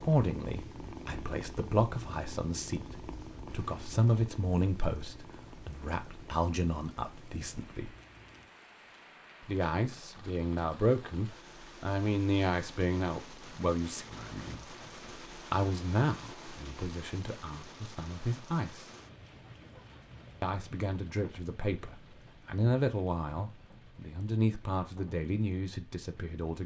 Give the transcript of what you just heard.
Accordingly, I placed the block of ice on the seat, took off some of its Morning Post, and wrapped Algernon up decently. The ice being now broken, the ice being now, well, you see what I mean, I was now in a position to ask for some of his ice. The ice began to drip through the paper, and in a little while the underneath part of the Daily News had disappeared altogether.